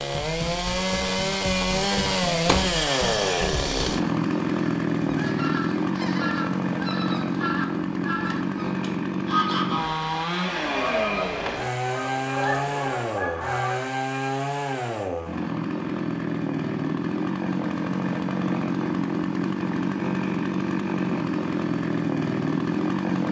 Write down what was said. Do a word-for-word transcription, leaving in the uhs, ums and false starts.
(no speech)